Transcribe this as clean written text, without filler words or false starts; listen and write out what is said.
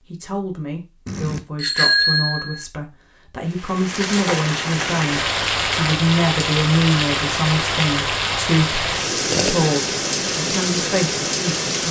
He told me," the girl's voice dropped to an awed whisper, "that he promised his mother when she was dying that he would never do a mean or dishonest thing to " He paused. Alexander's face was deep and